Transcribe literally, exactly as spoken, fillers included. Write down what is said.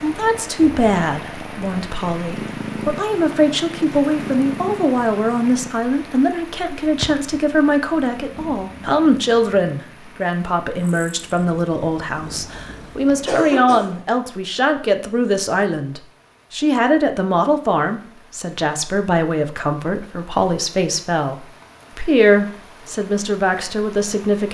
"Well, that's too bad," warned Polly, "for I am afraid she'll keep away from me all the while we're on this island, and then I can't get a chance to give her my kodak at all." "Come, children," Grandpapa emerged from the little old house. "We must hurry on, else we shan't get through this island." "She had it at the model farm," said Jasper by way of comfort, for Polly's face fell. "Here," said Mister Baxter with a significant